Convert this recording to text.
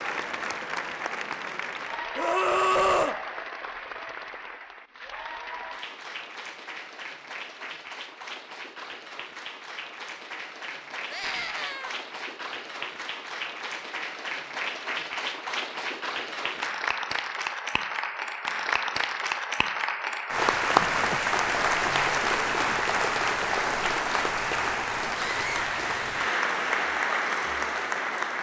(no speech)